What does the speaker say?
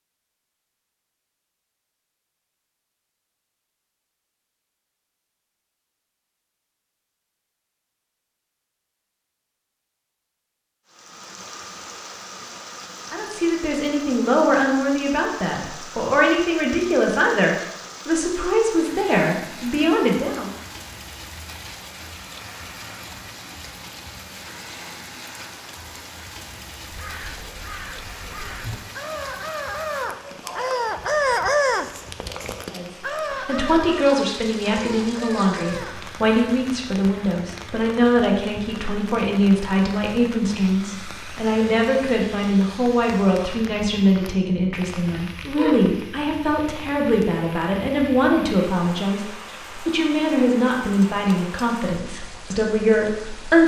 I don't see that there's anything low or unworthy about that, or anything ridiculous either. The surprise was there, beyond a doubt. And 20 girls are spending the afternoon in the laundry, winding wreaths for the windows. But I know that I can't keep 24 Indians tied to my apron strings. And I never could find in the whole wide world 3 nicer men to take an interest in them. Really, I have felt terribly bad about it and have wanted to apologize, but your manner has not been inviting with confidence. Over your